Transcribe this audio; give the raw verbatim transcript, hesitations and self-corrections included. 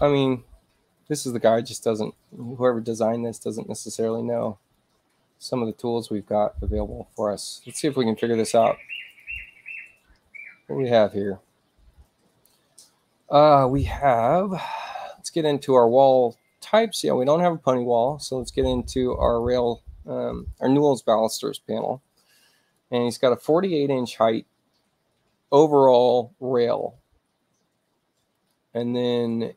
I mean, this is the guy just doesn't, whoever designed this doesn't necessarily know some of the tools we've got available for us. Let's see if we can figure this out. What do we have here? Uh, we have, let's get into our wall types. Yeah, we don't have a pony wall, so let's get into our rail, um, our Newell's balusters panel. And he's got a forty-eight inch height overall rail. And then